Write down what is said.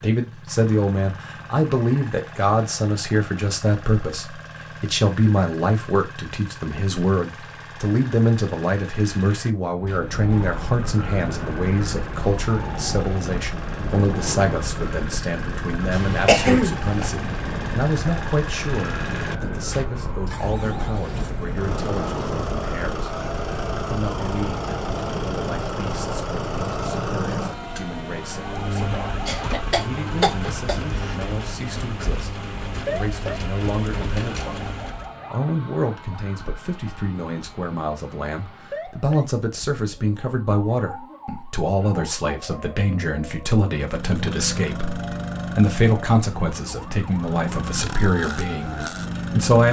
David, said the old man, I believe that God sent us here for just that purpose. It shall be my life work to teach them His word, to lead them into the light of His mercy while we are training their hearts and hands in the ways of culture and civilization. Only the Sagoths would then stand between them and absolute supremacy. And I was not quite sure that the Sagoths owed all their power to the greater intelligence of the Pairs. I could not believe that into the warlike beasts were the mental superiors of the human race of Pellucidar. Immediately, the necessity for males ceased to exist. The race was no longer dependent upon them. Our own world contains but 53 million square miles of land, the balance of its surface being covered by water. To all other slaves of the danger and futility of attempted escape, and the fatal consequences of taking the life of a superior being. And so I